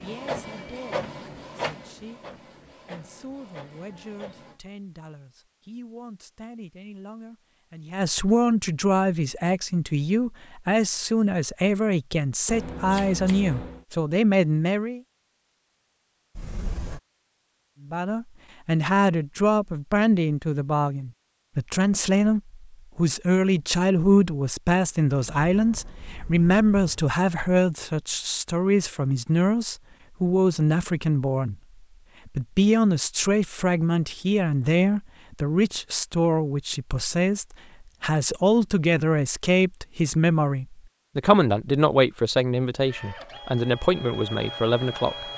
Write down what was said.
"Yes, I did," said she, and so they wagered $10. "He won't stand it any longer, and he has sworn to drive his axe into you as soon as ever he can set eyes on you." So they made merry butter, and had a drop of brandy into the bargain. The translator, whose early childhood was passed in those islands, remembers to have heard such stories from his nurse, who was an African born. But beyond a stray fragment here and there, the rich store which she possessed has altogether escaped his memory. The commandant did not wait for a second invitation, and an appointment was made for 11 o'clock.